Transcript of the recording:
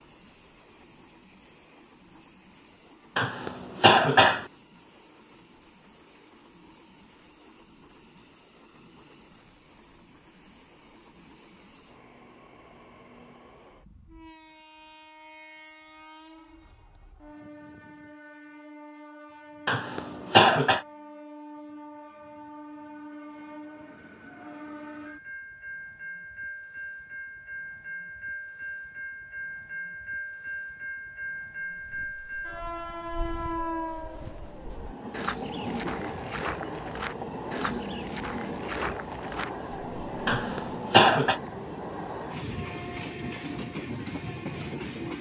(no speech)